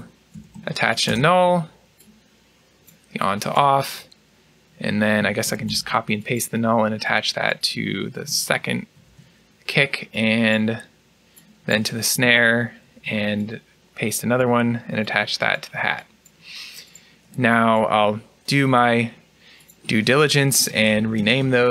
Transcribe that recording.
attach to null, the on to off, and then I guess I can just copy and paste the null and attach that to the second kick and then to the snare, and paste another one and attach that to the hat. Now I'll do my due diligence and rename those.